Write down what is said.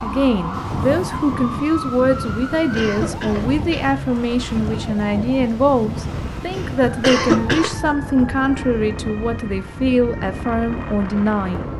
Again, those who confuse words with ideas or with the affirmation which an idea involves think that they can wish something contrary to what they feel, affirm, or deny.